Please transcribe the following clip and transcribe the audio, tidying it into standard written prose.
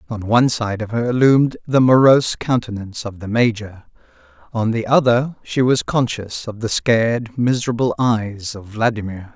On one side of her loomed the morose countenance of the Major. On the other she was conscious of the scared, miserable eyes of Vladimir.